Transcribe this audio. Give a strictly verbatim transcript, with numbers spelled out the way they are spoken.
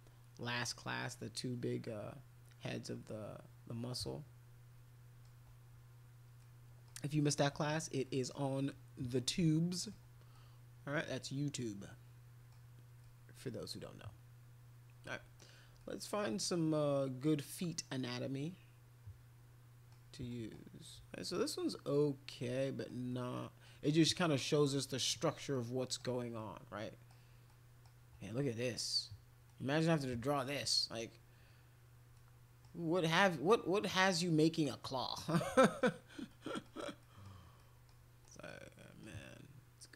last class, the two big uh, heads of the, the muscle. If you missed that class, it is on the tubes. All right, that's YouTube, for those who don't know. All right, let's find some uh, good feet anatomy to use. All right, so this one's okay, but not. It just kind of shows us the structure of what's going on, right? Man, look at this. Imagine having to draw this. Like, what have what what has you making a claw?